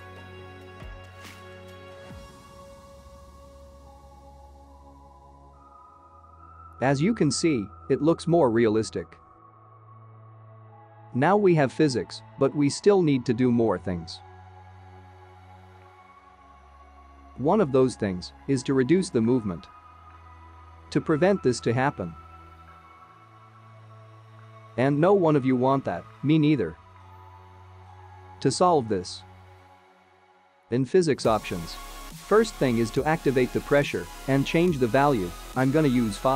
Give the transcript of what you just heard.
As you can see, it looks more realistic. Now we have physics, but we still need to do more things. One of those things is to reduce the movement. To prevent this to happen. And no one of you want that, me neither. To solve this, in physics options, first thing is to activate the pressure and change the value. I'm gonna use 5.